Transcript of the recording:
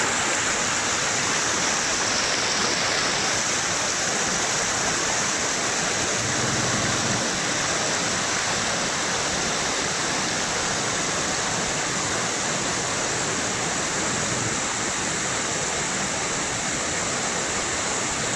(no speech)